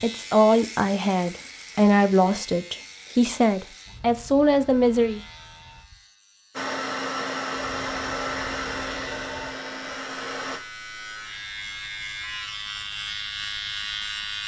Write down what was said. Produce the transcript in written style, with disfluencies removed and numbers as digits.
It's all I had, and I've lost it, he said, as soon as the misery